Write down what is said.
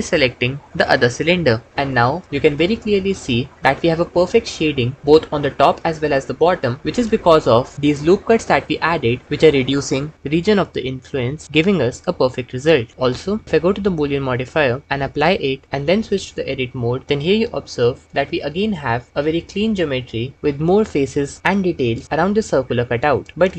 selecting the other cylinder. And now you can very clearly see that we have a perfect shading both on the top as well as the bottom, which is because of these loop cuts that we added, which are reducing the region of the influence, giving us a perfect result. Also, if I go to the Boolean modifier and apply it and then switch to the edit mode, then here you observe that we again have a very clean geometry with more faces and details around the circular cutout. But